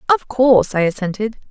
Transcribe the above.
Of course, I assented.